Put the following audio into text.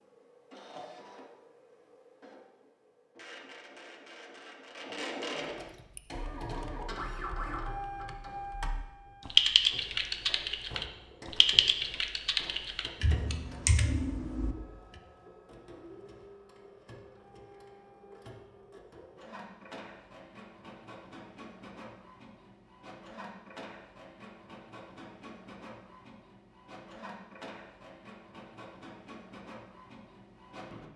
(no speech)